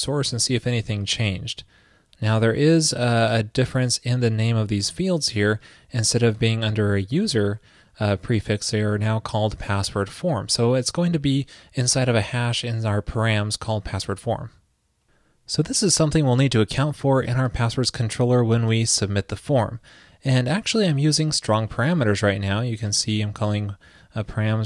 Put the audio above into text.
source and see if anything changed. Now there is a difference in the name of these fields here. Instead of being under a user prefix, they are now called password form. So it's going to be inside of a hash in our params called password form. So this is something we'll need to account for in our passwords controller when we submit the form. And actually I'm using strong parameters right now. You can see I'm calling params